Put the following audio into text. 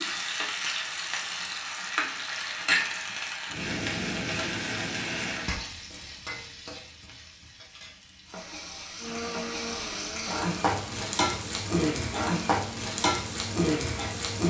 (no speech)